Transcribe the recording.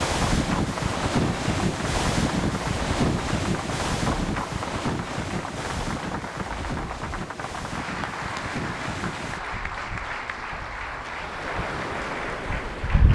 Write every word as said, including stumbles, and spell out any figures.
(no speech)